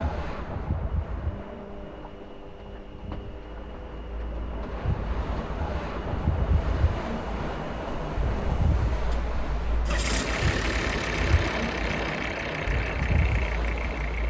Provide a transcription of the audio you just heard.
(no speech)